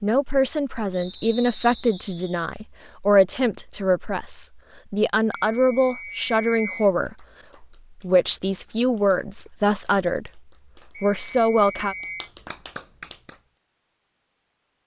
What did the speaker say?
No person present even affected to deny, or attempt to repress, the unutterable, shuddering horror which these few words, thus uttered, were so well kept.